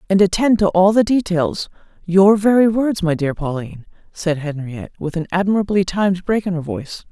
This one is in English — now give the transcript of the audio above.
and attend to all the details. Your very words, my dear Pauline," said Henriette, with an admirably timed break in her voice.